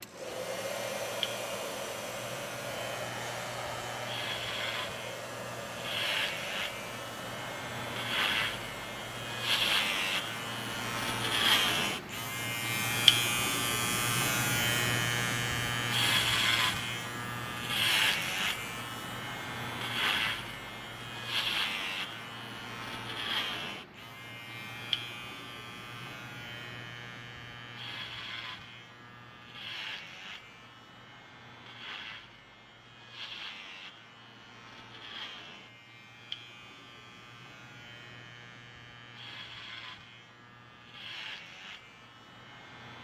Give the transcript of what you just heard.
(no speech)